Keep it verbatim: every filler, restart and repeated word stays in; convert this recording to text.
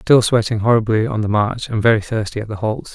still sweating horribly on the march and very thirsty at the halt.